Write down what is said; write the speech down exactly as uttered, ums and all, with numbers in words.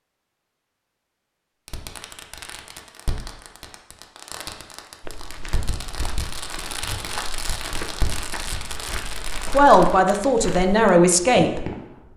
Quelled by the thought of their narrow escape,